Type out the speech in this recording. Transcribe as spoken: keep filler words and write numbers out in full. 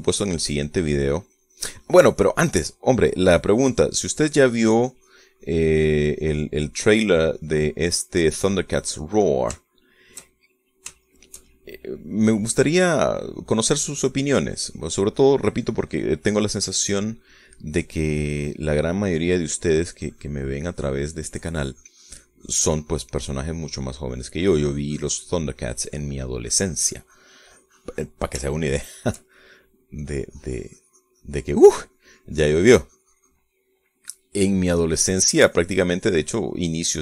puesto en el siguiente video. Bueno, pero antes, hombre, la pregunta, si usted ya vio eh, el, el trailer de este Thundercats Roar, eh, me gustaría conocer sus opiniones. Sobre todo, repito, porque tengo la sensación de que la gran mayoría de ustedes que, que me ven a través de este canal son pues personajes mucho más jóvenes que yo. Yo vi los Thundercats en mi adolescencia, para que se haga una idea de, de, de que uh, ya llovió. En mi adolescencia, prácticamente, de hecho, inicios